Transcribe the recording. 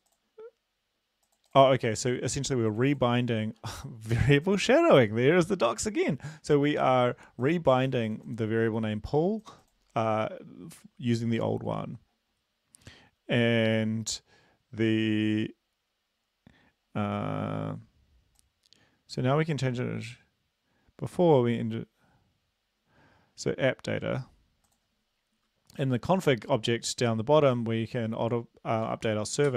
Oh, okay. So essentially we're rebinding variable shadowing. There's the docs again. So we are rebinding the variable name pool using the old one. And the so now we can change it. Before we ended, so app data. In the config object down the bottom, we can auto update our server